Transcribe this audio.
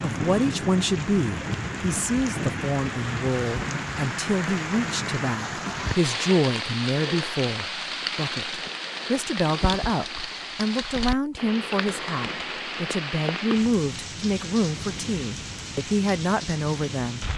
of what each one should be, he seized the form and role until he reached to that. His joy can ne'er be full. Beckett. Mr. Bell got up and looked around him for his hat, which had been removed to make room for tea. If he had not been over them,